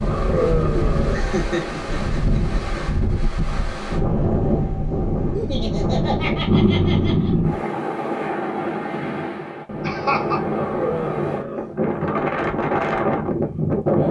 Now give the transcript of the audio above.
(no speech)